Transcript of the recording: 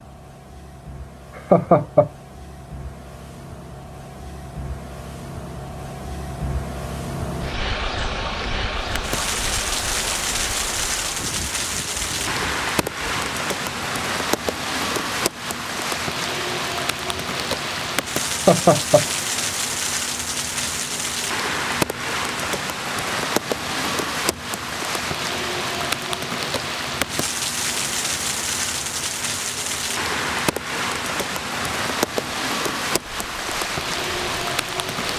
(no speech)